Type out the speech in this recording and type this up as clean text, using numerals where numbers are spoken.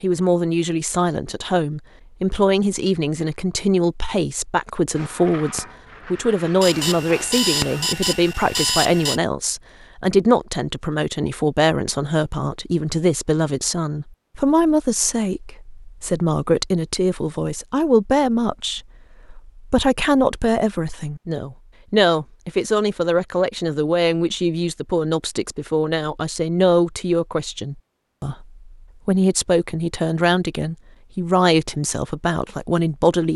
He was more than usually silent at home, employing his evenings in a continual pace backwards and forwards, which would have annoyed his mother exceedingly if it had been practised by anyone else, and did not tend to promote any forbearance on her part, even to this beloved son. "For my mother's sake," said Margaret in a tearful voice, "I will bear much, but I cannot bear everything." No, if it's only for the recollection of the way in which you've used the poor knobsticks before now, I say no to your question." When he had spoken, he turned round again. He writhed himself about like one in bodily